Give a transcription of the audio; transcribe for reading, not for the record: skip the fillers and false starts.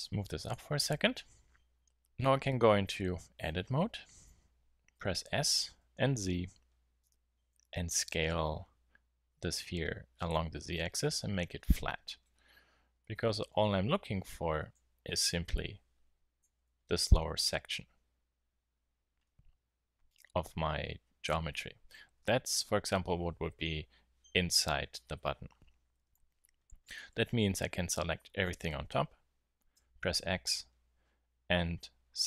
Let's move this up for a second. Now I can go into edit mode, press S and Z, and scale the sphere along the Z-axis and make it flat. Because all I'm looking for is simply this lower section of my geometry. That's, for example, what would be inside the button. That means I can select everything on top, press X, and